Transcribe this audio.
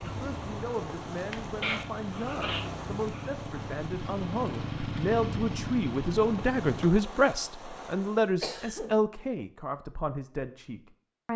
First, we know of this man when we find John, the most desperate bandit unhung, nailed to a tree with his own dagger through his breast, and the letters S.L.K. carved upon his dead cheek.